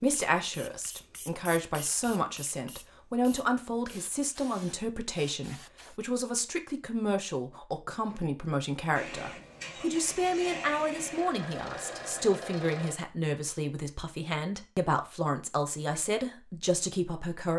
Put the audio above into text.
Mr. Ashurst, encouraged by so much assent, went on to unfold his system of interpretation, which was of a strictly commercial or company-promoting character. "Could you spare me an hour this morning?" he asked, still fingering his hat nervously with his puffy hand. "About Florence, Elsie," I said, just to keep up her courage.